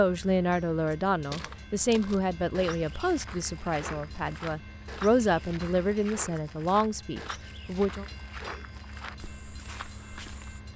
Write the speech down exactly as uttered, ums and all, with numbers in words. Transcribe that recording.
Leonardo Loredano, the same who had but lately opposed the surprisal of Padua, rose up and delivered in the Senate a long speech, of which